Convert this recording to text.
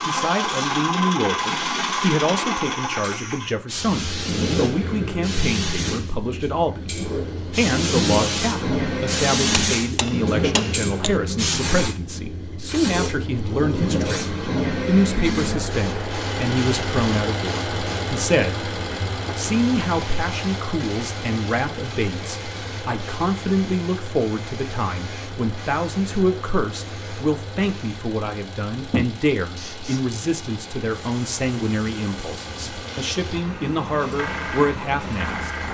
Besides editing the New Yorker, he had also taken charge of the Jeffersonian, a weekly campaign paper published at Albany, and the Log Cabin, established aid in the election of General Harrison to the presidency. Soon after he had learned his trade, the newspaper suspended, and he was thrown out of work. He said, "See me how passion cools and wrath abates. I confidently look forward to the time when thousands who have cursed will thank me for what I have done and dare, in resistance to their own sanguinary impulses." A shipping in the harbor were at half-mast,